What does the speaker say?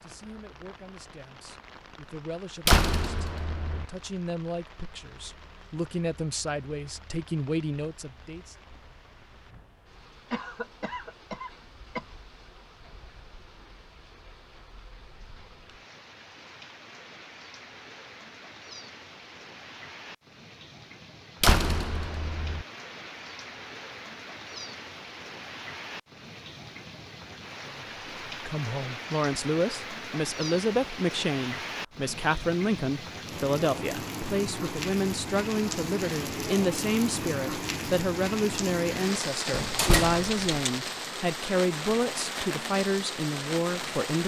to see him at work on the stamps with the relish of an artist, touching them like pictures, looking at them sideways, taking weighty notes of dates. Come home. Lawrence Lewis, Miss Elizabeth McShane, Miss Catherine Lincoln, Philadelphia. Place with the women struggling for liberty in the same spirit that her revolutionary ancestor, Eliza Zane, had carried bullets to the fighters in the war for independence.